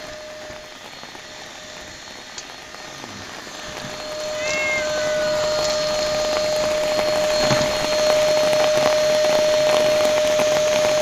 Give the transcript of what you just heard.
(no speech)